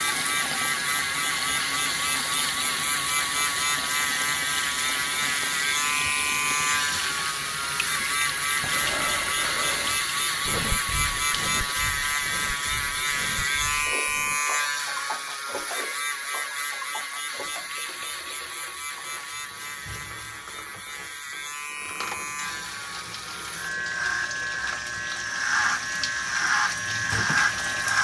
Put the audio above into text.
(no speech)